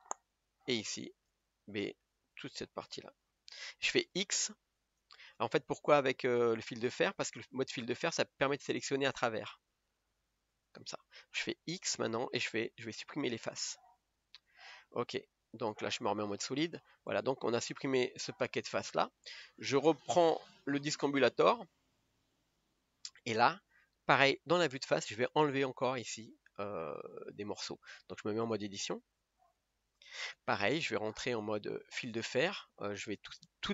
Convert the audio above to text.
et ici, toute cette partie-là. Je fais X. En fait, pourquoi avec le fil de fer? Parce que le mode fil de fer, ça permet de sélectionner à travers. Comme ça. Je fais X maintenant et je vais supprimer les faces. Ok. Donc là, je me remets en mode solide. Voilà, donc on a supprimé ce paquet de faces là. Je reprends le disque ambulator. Et là, pareil, dans la vue de face, je vais enlever encore ici des morceaux. Donc je me mets en mode édition. Pareil, je vais rentrer en mode fil de fer. Je vais tout